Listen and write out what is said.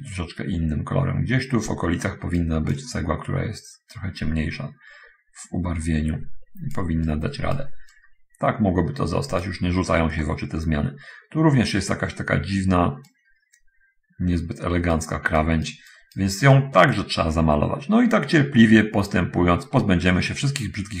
troszeczkę innym kolorem. Gdzieś tu w okolicach powinna być cegła, która jest trochę ciemniejsza w ubarwieniu i powinna dać radę. Tak mogłoby to zostać, już nie rzucają się w oczy te zmiany. Tu również jest jakaś taka dziwna, niezbyt elegancka krawędź, więc ją także trzeba zamalować. No i tak cierpliwie postępując, pozbędziemy się wszystkich brzydkich